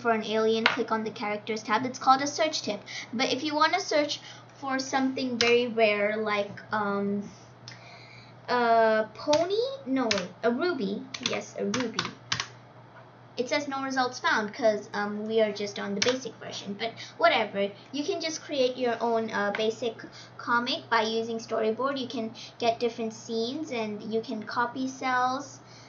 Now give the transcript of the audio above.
for an alien, click on the characters tab. It's called a search tip. But if you want to search for something very rare like a ruby, yes, a ruby, it says no results found because we are just on the basic version. But whatever, you can just create your own basic comic by using Storyboard. You can get different scenes and you can copy cells